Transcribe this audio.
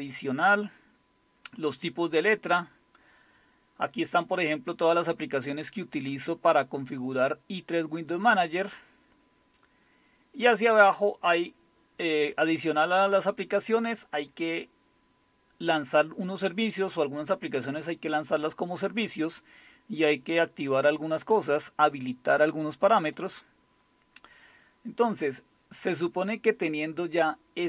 Adicional, los tipos de letra. Aquí están, por ejemplo, todas las aplicaciones que utilizo para configurar i3 Windows Manager. Y hacia abajo hay, adicional a las aplicaciones, hay que lanzar unos servicios, o algunas aplicaciones hay que lanzarlas como servicios y hay que activar algunas cosas, habilitar algunos parámetros. Entonces, se supone que teniendo ya